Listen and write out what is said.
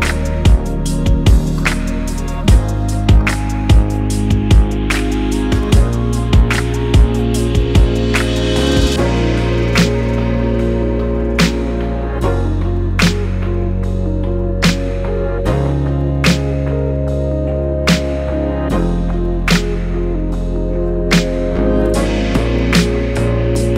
(no speech)